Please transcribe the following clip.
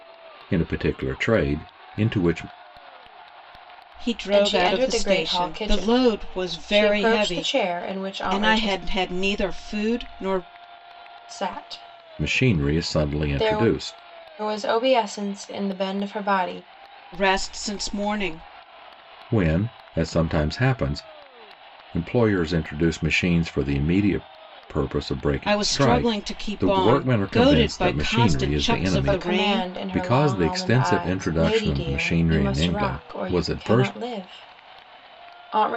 in a particular trade into which he drove out of the station. The load was very heavy, the chair in which and I had had neither food nor sat. Machinery is suddenly introduced. There was obeisance in the bend of her body. Rest since morning. When, as sometimes happens, employers introduce machines for the immediate purpose of breaking strike, I was struggling to keep on. The workmen are convinced that machinery is the enemy. Because the extensive introduction of machinery in England was at first